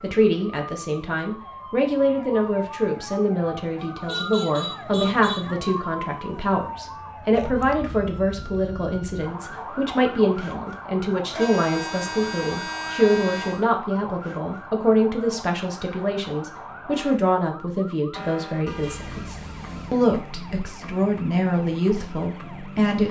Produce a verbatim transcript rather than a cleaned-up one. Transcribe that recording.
The treaty, at the same time, regulated the number of troops and the military details of the war on behalf of the two contracting powers, and it provided for diverse political incidents which might be entailed, and to which the alliance thus concluded should or should not be applicable according to the special stipulations which were drawn up with a view to those very incidents. Looked extraordinarily youthful, and